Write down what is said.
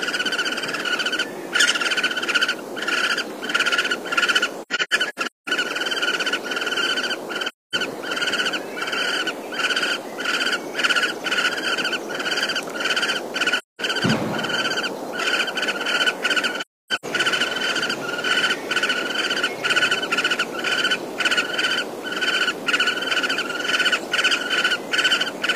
(no speech)